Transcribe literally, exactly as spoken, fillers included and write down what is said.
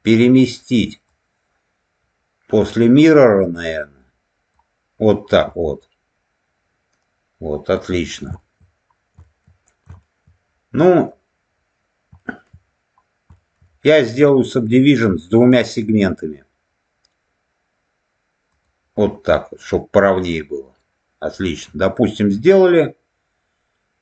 переместить после mirror, наверное. Вот так вот. Вот, отлично. Ну, я сделаю subdivision с двумя сегментами. Вот так вот, чтобы поровнее было. Отлично. Допустим, сделали.